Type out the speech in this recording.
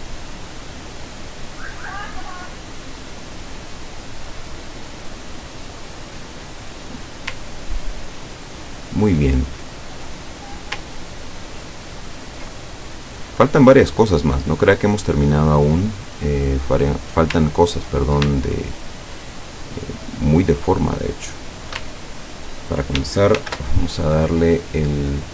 Muy bien. Faltan varias cosas más. No crea que hemos terminado aún. Faltan cosas, perdón, muy de forma, de hecho. Para comenzar, vamos a darle el